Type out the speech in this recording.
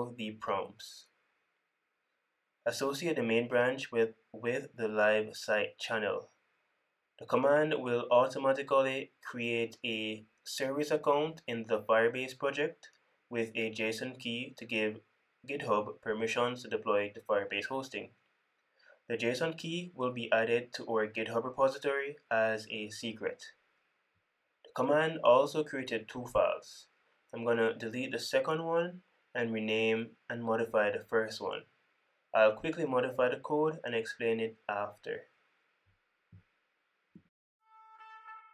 the prompts. Associate the main branch with the live site channel. The command will automatically create a service account in the Firebase project with a JSON key to give GitHub permissions to deploy the Firebase hosting. The JSON key will be added to our GitHub repository as a secret. The command also created 2 files. I'm going to delete the second one and rename and modify the first one. I'll quickly modify the code and explain it after.